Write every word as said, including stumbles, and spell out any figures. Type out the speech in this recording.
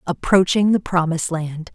approaching the Promised Land.